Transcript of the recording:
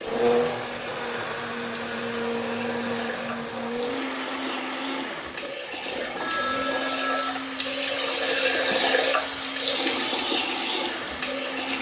(no speech)